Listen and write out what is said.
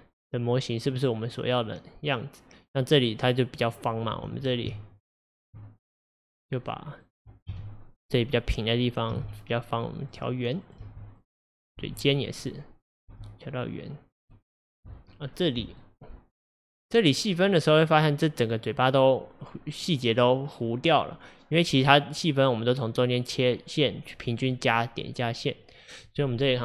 的模型是不是我们所要的样子。那这里它就比较方嘛，我们这里就把这里比较平的地方比较方，我们调圆，嘴尖也是调到圆。这里细分的时候会发现，这整个嘴巴都细节都糊掉了，因为其实它细分我们都从中间切线去平均加点加线，所以我们这里